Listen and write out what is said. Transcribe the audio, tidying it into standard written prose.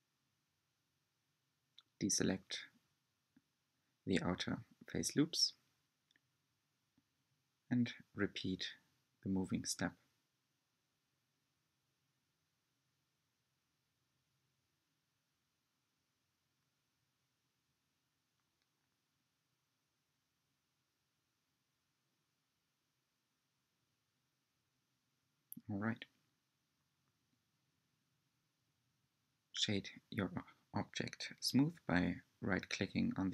deselect the outer phase loops, and repeat the moving step. All right. Shade your object smooth by right-clicking on